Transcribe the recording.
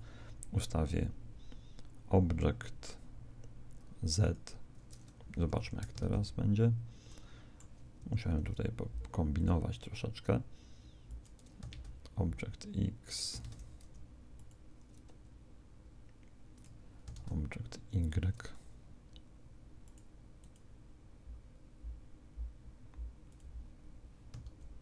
ustawię object z. Zobaczmy, jak teraz będzie. Musiałem tutaj kombinować troszeczkę. Object x, object y,